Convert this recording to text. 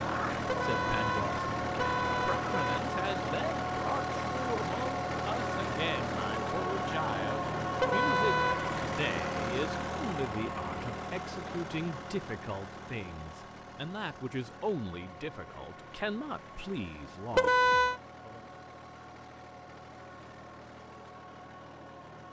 said Pangloss. "Prominence has then brought you among us again, my poor child. Music today is only the art of executing difficult things, and that which is only difficult cannot please long."